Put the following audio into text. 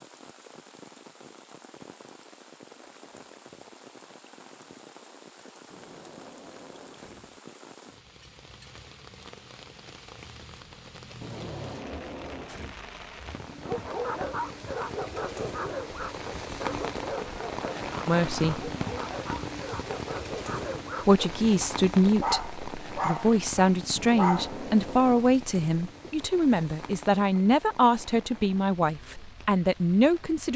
Mercy. Portuguese stood mute. The voice sounded strange and far away to him. "You to remember is that I never asked her to be my wife, and that no consideration